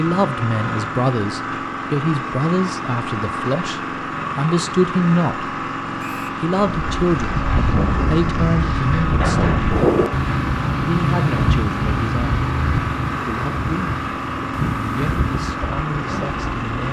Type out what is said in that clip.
He loved men as brothers, yet his brothers after the flesh understood him not. He loved children, and he turned to me instead. He had no children of his own. He loved women, yet his family sex in men